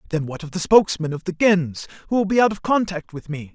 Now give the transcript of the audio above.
Then what of the spokesman of the Gens, who will be out of contact with me?